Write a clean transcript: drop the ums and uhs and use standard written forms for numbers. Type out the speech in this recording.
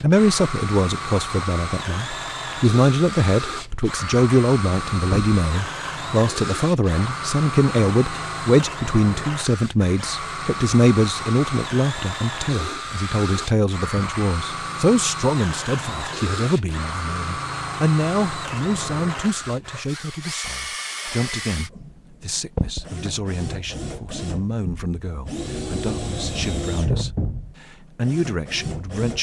A merry supper it was at Cosford Manor that night, with Nigel at the head, betwixt the jovial old knight and the Lady Mary, whilst at the farther end, Samkin Aylward, wedged between two servant maids, kept his neighbours in alternate laughter and terror as he told his tales of the French wars. So strong and steadfast she has ever been, my Mary, and now no sound too slight to shake her to the soul. Jumped again, this sickness of disorientation forcing a moan from the girl, and darkness shivered round us. A new direction would wrench